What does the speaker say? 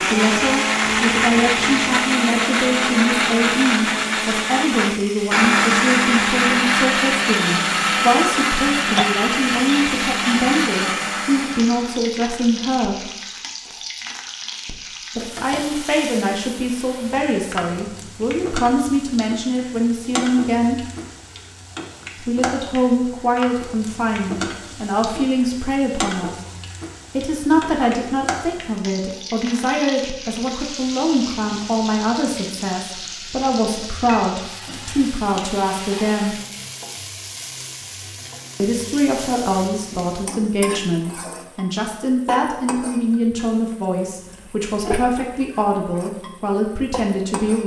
The letter with the direction tracking yesterday to Miss A.E. was evidently the one that she had been following so hastily, while supposed to be writing only to Captain Benwick, who had been also addressing her. But I am afraid, and I should be so very sorry. Will you promise me to mention it when you see them again? We live at home, quiet and fine, and our feelings prey upon us. It is not that I did not think of it, or desire it as what could alone crown all my other success, but I was proud, too proud to ask again. The history of her eldest daughter's engagement, and just in that inconvenient tone of voice, which was perfectly audible, while it pretended to be a